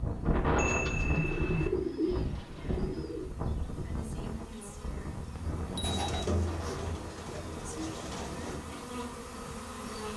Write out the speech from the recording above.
(no speech)